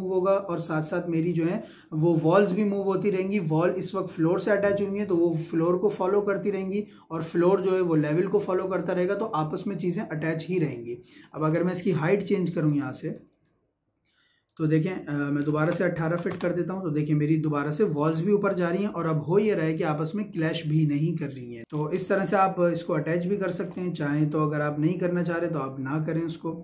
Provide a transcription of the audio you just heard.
Move होगा और साथ साथ मेरी जो है वो वॉल्स भी मूव होती रहेंगी। वॉल इस वक्त फ्लोर से अटैच हुई है तो वो फ्लोर को फॉलो करती रहेंगी और फ्लोर जो है वो लेवल को फॉलो करता रहेगा, तो आपस में चीज़ें अटैच ही रहेंगी। अब अगर मैं इसकी हाइट चेंज करूँ यहाँ से तो देखें मैं दोबारा से 18 फिट कर देता हूँ, तो देखिए मेरी दोबारा से वॉल्स भी ऊपर जा रही हैं और अब हो ये रहा है कि आपस में क्लैश भी नहीं कर रही हैं। तो इस तरह से आप इसको अटैच भी कर सकते हैं, चाहें तो अगर आप नहीं करना चाह रहे तो आप ना करें उसको।